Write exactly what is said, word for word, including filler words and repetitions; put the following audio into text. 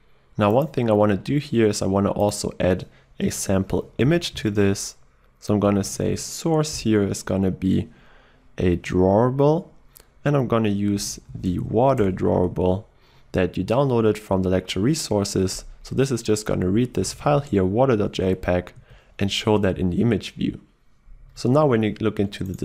Now one thing I want to do here is I want to also add a sample image to this. So I'm going to say source here is going to be a drawable, and I'm going to use the water drawable that you downloaded from the lecture resources. So this is just going to read this file here, water dot J P E G, and show that in the image view. So now when you look into the